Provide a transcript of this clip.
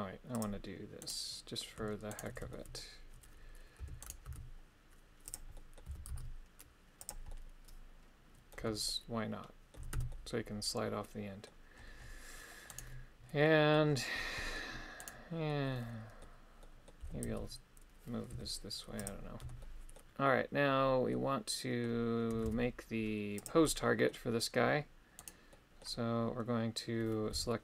Alright, I want to do this just for the heck of it. Because why not? So you can slide off the end. And yeah, maybe I'll move this way, I don't know. Alright, now we want to make the pose target for this guy. So we're going to select